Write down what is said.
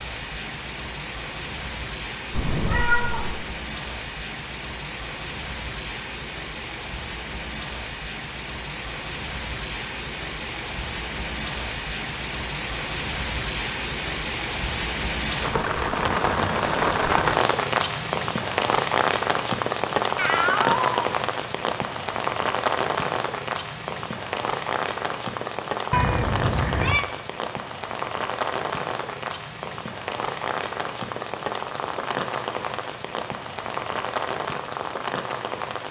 (no speech)